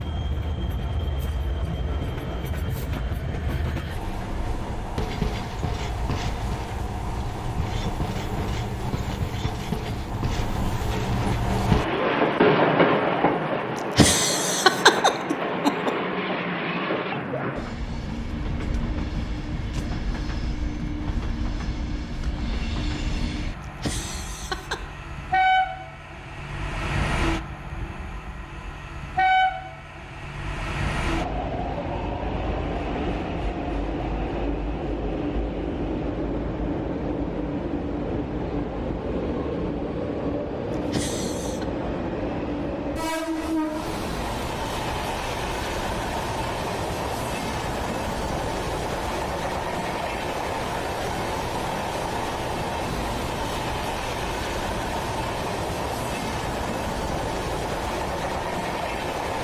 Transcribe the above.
(no speech)